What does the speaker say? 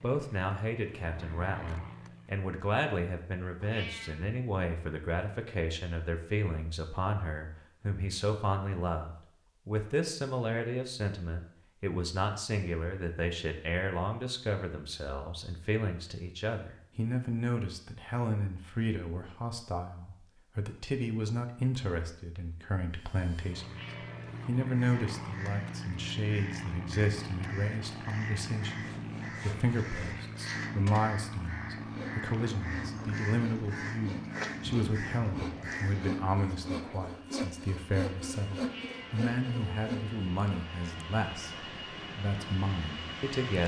Both now hated Captain Ratlin, and would gladly have been revenged in any way for the gratification of their feelings upon her whom he so fondly loved. With this similarity of sentiment, it was not singular that they should ere long discover themselves in feelings to each other. He never noticed that Helen and Frida were hostile, or that Tibby was not interested in current plantations. He never noticed the lights and shades that exist in the greatest conversation, the fingerposts, the milestones, the collisions, the illimitable view. She was with Helen, who had been ominously quiet since the affair was settled. A man who had a little money has less. That's mine. Together.